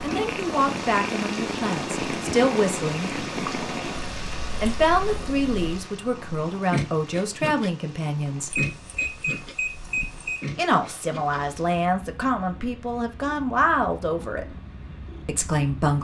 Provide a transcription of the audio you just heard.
and then he walked back among the plants, still whistling, and found the 3 leaves which were curled around Ojo's traveling companions. In all civilized lands, the common people have gone wild over it, exclaimed Bungle.